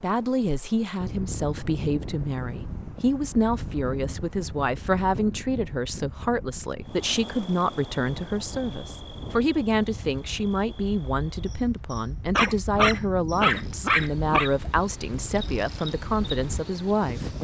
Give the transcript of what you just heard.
Badly as he had himself behaved to Mary, he was now furious with his wife for having treated her so heartlessly that she could not return to her service. For he began to think she might be one to depend upon, and to desire her alliance in the matter of ousting Sepia from the confidence of his wife.